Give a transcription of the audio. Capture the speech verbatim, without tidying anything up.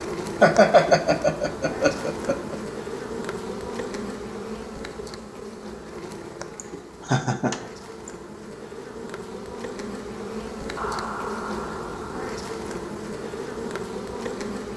(no speech)